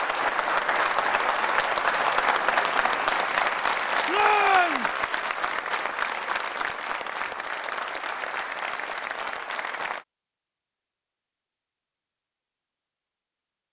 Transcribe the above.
(no speech)